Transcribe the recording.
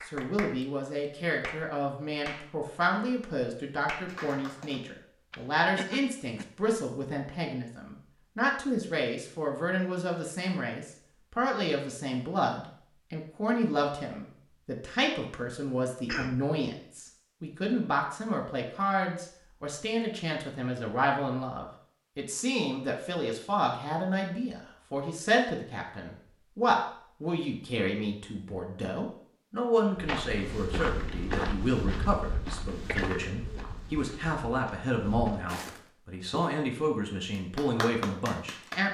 Sir Willoughby was a character of man profoundly opposed to Dr. Corney's nature. The latter's instincts bristled with antagonism, not to his race, for Vernon was of the same race, partly of the same blood, and Corney loved him. The type of person was the annoyance. We couldn't box him or play cards, or stand a chance with him as a rival in love. It seemed that Phileas Fogg had an idea, for he said to the captain, "What, will you carry me to Bordeaux?" "No one can say for a certainty that he will recover," spoke the physician. He was half a lap ahead of them all now, but he saw Andy Foger's machine pulling away from the bunch.